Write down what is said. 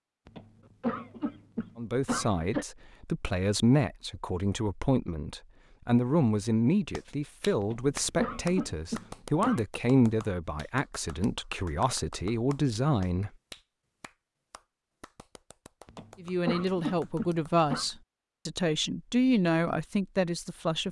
On both sides, the players met according to appointment, and the room was immediately filled with spectators, who either came thither by accident, curiosity, or design. Give you any little help or good advice. Hesitation. Do you know, I think that is the flush of